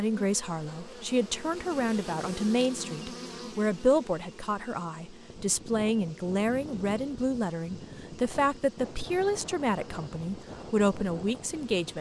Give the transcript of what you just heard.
Grace Harlow, she had turned her roundabout onto Main Street, where a billboard had caught her eye, displaying in glaring red and blue lettering the fact that the Peerless Dramatic Company would open a week's engagement